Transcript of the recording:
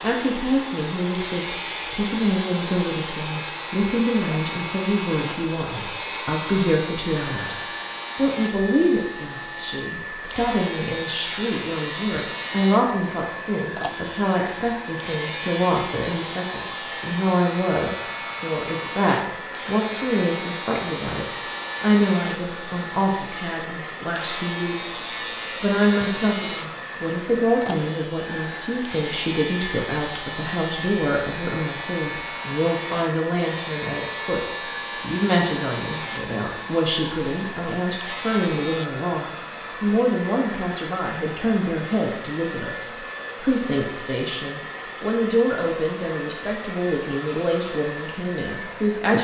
As he passed me, he whispered, "Take a man and go with this woman. We can arrange and send you word if you want me. I'll be here for 2 hours." "Don't you believe it?" gasped she, stopping me in the street where we were. I have often thought since of how I expected things to go off at any second, and how I was for it's a fact more curious than frightened about it. I know I've looked an awful cad these last few weeks, but I'm myself again. What is the girl's name, and what makes you think she didn't go out of the house door of her own accord?" "You'll find a lantern at its foot. You've matches on you, no doubt." "Was she pretty?" I asked, turning the woman along, for more than one passer by had turned their heads to look at us. "Precinct station." When the door opened and a respectable looking middle aged woman came in, whose agitated